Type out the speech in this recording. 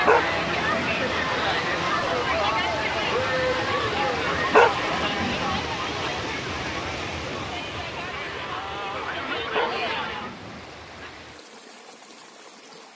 (no speech)